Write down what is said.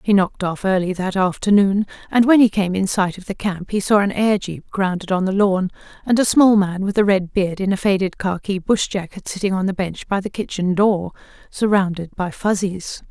He knocked off early that afternoon, and when he came in sight of the camp he saw an air jeep grounded on the lawn, and a small man with a red beard in a faded khaki bush jacket sitting on the bench by the kitchen door, surrounded by fuzzies.